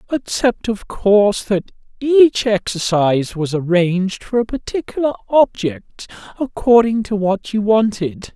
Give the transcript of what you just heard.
except of course that each exercise was arranged for a particular object according to what you wanted.